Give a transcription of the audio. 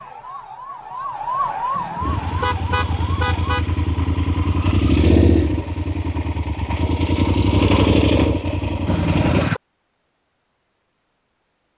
(no speech)